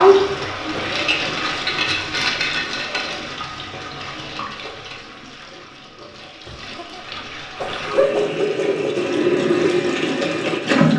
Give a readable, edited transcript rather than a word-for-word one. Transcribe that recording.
(no speech)